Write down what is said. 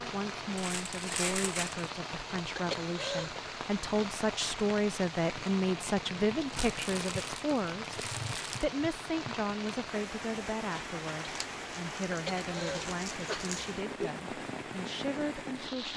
once more into the gory records of the French Revolution, and told such stories of it and made such vivid pictures of its horrors that Miss St. John was afraid to go to bed afterward, and hid her head under the blankets when she did go, and shivered until she